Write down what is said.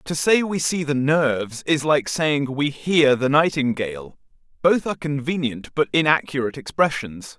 To say we see the nerves is like saying we hear the nightingale. Both are convenient but inaccurate expressions.